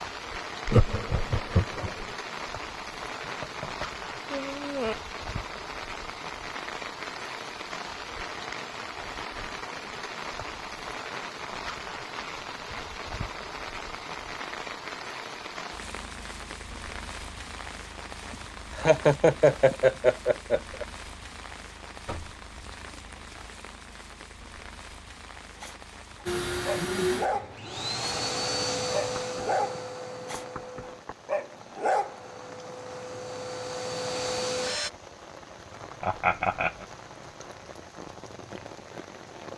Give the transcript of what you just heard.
(no speech)